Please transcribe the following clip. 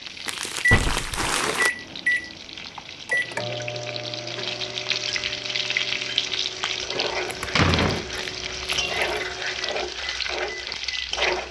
(no speech)